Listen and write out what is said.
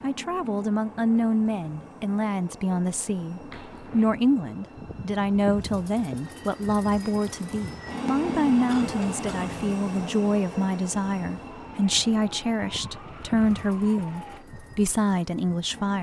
I traveled among unknown men in lands beyond the sea, nor England did I know till then what love I bore to thee. By thy mountains did I feel the joy of my desire, and she I cherished turned her wheel beside an English fire.